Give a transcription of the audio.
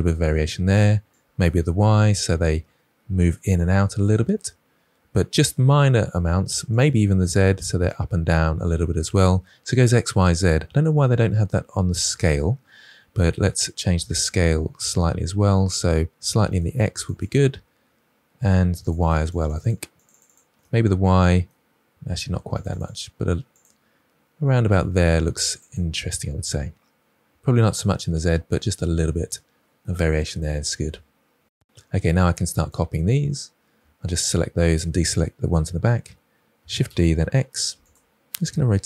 A bit of variation there, maybe the Y, so they move in and out a little bit, but just minor amounts, maybe even the Z, so they're up and down a little bit as well. So it goes X, Y, Z. I don't know why they don't have that on the scale, but let's change the scale slightly as well. So slightly in the X would be good, and the Y as well, I think. Maybe the Y, actually not quite that much, but around about there looks interesting, I would say. Probably not so much in the Z, but just a little bit of variation there is good. Okay, now I can start copying these. I'll just select those and deselect the ones in the back. Shift D, then X. Just going to rotate